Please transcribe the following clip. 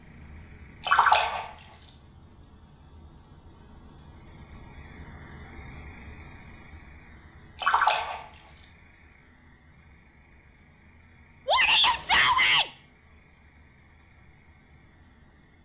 (no speech)